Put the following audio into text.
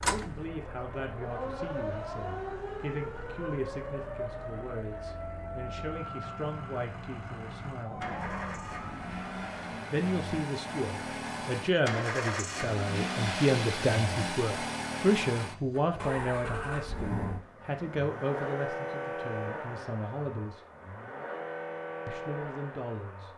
I couldn't believe how glad we are to see you, he said, giving peculiar significance to the words, then showing his strong white teeth in a smile. Then you'll see the steward, a German, a very good fellow, and he understands his work. Frischer, who was by now at a high school, had to go over the lessons of the term in the summer holidays. $1 million.